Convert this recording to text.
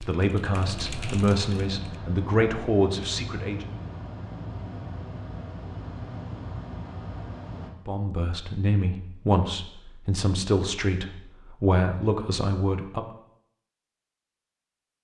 The labor castes, the mercenaries, and the great hordes of secret agents. A bomb burst near me, once, in some still street, where, look as I would, up